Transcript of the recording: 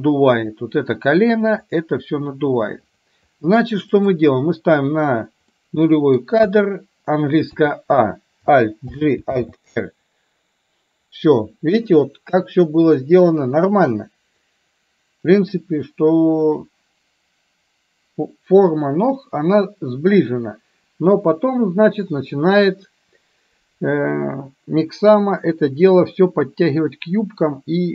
надувает. Вот это колено, это все надувает. Значит, что мы делаем? Мы ставим на нулевой кадр, английское А, Alt-G, Alt-R. Все, видите, вот как все было сделано нормально. В принципе, что форма ног, она сближена. Но потом, значит, начинает Миксама это дело все подтягивать к юбкам и